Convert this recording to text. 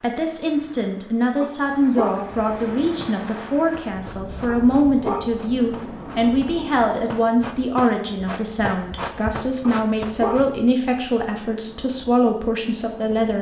At this instant, another sudden yaw brought the region of the forecastle for a moment into view, and we beheld at once the origin of the sound. Augustus now made several ineffectual efforts to swallow portions of the leather,